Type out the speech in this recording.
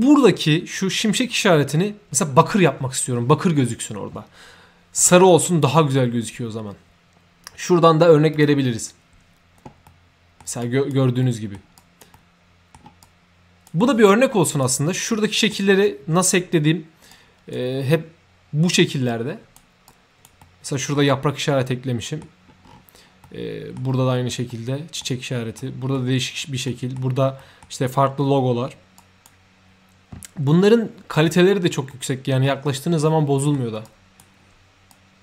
Buradaki şu şimşek işaretini mesela bakır yapmak istiyorum. Bakır gözüksün orada. Sarı olsun, daha güzel gözüküyor o zaman. Şuradan da örnek verebiliriz. Mesela gördüğünüz gibi. Bu da bir örnek olsun aslında. Şuradaki şekilleri nasıl eklediğim hep bu şekillerde. Mesela şurada yaprak işareti eklemişim. Burada da aynı şekilde çiçek işareti. Burada da değişik bir şekil. Burada işte farklı logolar. Bunların kaliteleri de çok yüksek. Yani yaklaştığınız zaman bozulmuyor da.